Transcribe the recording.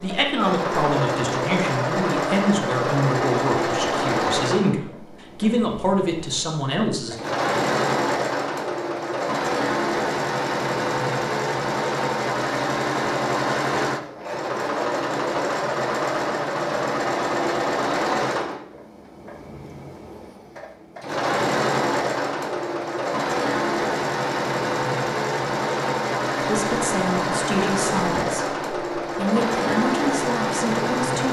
The economic problem of distribution only ends where owner or worker secures his income. Giving a part of it to someone else is Elizabeth Sale, Studio Silence. And yet the emergence lapse into